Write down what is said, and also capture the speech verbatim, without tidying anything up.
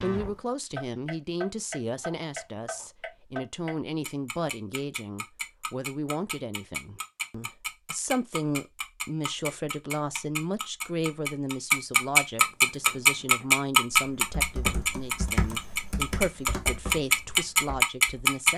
When we were close to him, he deigned to see us and asked us, in a tone anything but engaging, whether we wanted anything. Something, Monsieur Frederick Larsen, much graver than the misuse of logic, the disposition of mind in some detectives which makes them, in perfect good faith, twist logic to the necessity